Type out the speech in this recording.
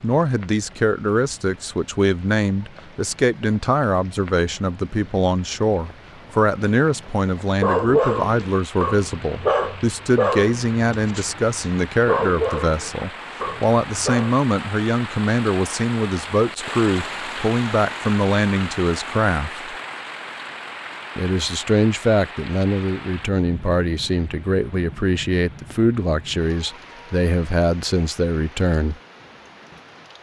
Nor had these characteristics, which we have named, escaped entire observation of the people on shore, for at the nearest point of land a group of idlers were visible, who stood gazing at and discussing the character of the vessel, while at the same moment her young commander was seen with his boat's crew pulling back from the landing to his craft. It is a strange fact that none of the returning party seem to greatly appreciate the food luxuries they have had since their return.